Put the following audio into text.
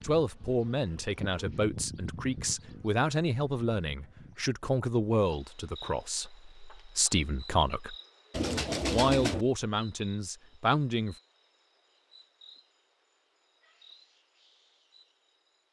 12 poor men taken out of boats and creeks without any help of learning should conquer the world to the cross. Stephen Carnock. Wild water mountains, bounding